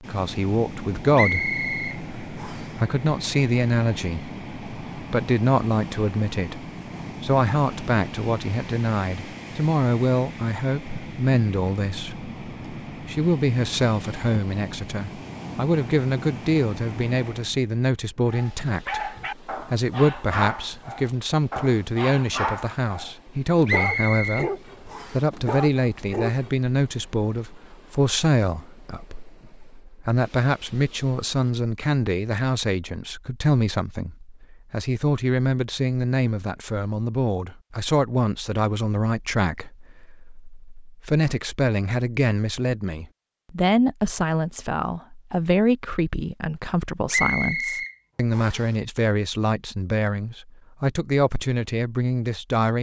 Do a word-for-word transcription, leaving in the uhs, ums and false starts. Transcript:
because he walked with God. I could not see the analogy, but did not like to admit it, so I harked back to what he had denied. Tomorrow will, I hope, mend all this. She will be herself at home in Exeter. I would have given a good deal to have been able to see the notice board intact, as it would, perhaps, have given some clue to the ownership of the house. He told me, however, that up to very lately there had been a notice board of "For Sale" up, and that perhaps Mitchell, Sons and Candy, the house agents, could tell me something, as he thought he remembered seeing the name of that firm on the board. I saw at once that I was on the right track. Phonetic spelling had again misled me. Then a silence fell, a very creepy, uncomfortable silence. The matter in its various lights and bearings, I took the opportunity of bringing this diary